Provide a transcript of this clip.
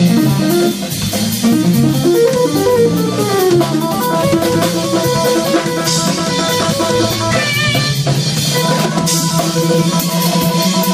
(no speech)